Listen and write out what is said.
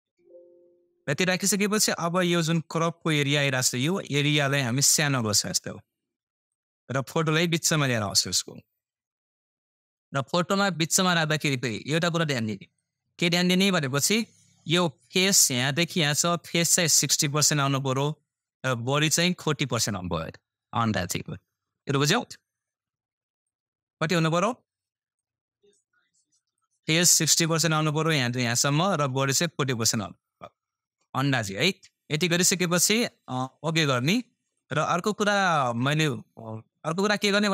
यति राखिसकेपछि अब यो जुन क्रपको एरिया आइरहेको छ यो एरियालाई हामी सानो गर्छ यस्तो र फोटोलाई बिचमा ल्याएर आउँछ यसको र फोटोमा बिचमा राख्दाखेरि फेरि एउटा कुरा ध्यान दिने के ध्यान दिने भनेपछि यो फेस यहाँदेखि यहाँ छ फेस चाहिँ 60% आउनु पर्यो र बडी चाहिँ 40% आउनु पर्यो अन्डा चाहिँ यो बुझ्यौ कति हुनु पर्यो फेस 60% आउनु पर्यो यहाँसम्म र बडी चाहिँ 40% आउनु अन्डा चाहिँ है यति गरिसकेपछि ओके गर्ने र अर्को कुरा के गर्ने